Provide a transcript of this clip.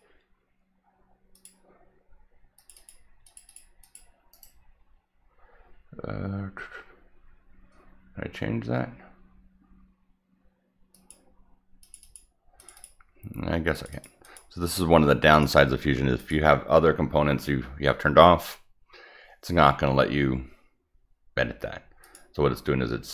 Did I change that? I guess I can. So this is one of the downsides of Fusion. If you have other components you have turned off, it's not going to let you edit that. So what it's doing is it's